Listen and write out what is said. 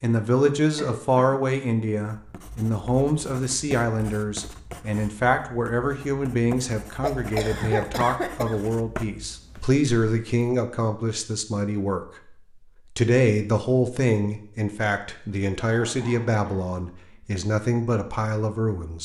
In the villages of faraway India, in the homes of the Sea Islanders, and in fact wherever human beings have congregated, they have talked of a world peace. Pleaser the king accomplished this mighty work. Today, the whole thing, in fact, the entire city of Babylon, is nothing but a pile of ruins.